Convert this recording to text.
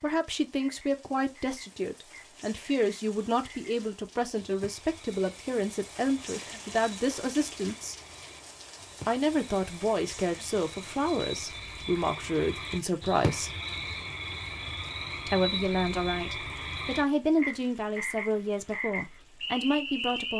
Perhaps she thinks we are quite destitute, and fears you would not be able to present a respectable appearance at Elmcliff without this assistance." "I never thought boys cared so for flowers," remarked Ruth, in surprise. "However, you learned all right. But I had been in the Doon Valley several years before, and might be brought upon